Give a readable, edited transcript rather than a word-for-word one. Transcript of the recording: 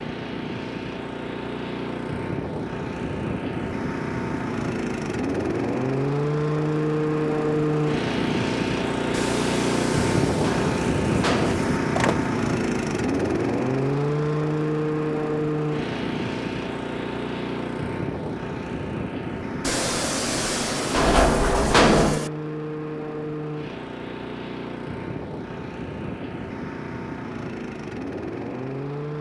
(no speech)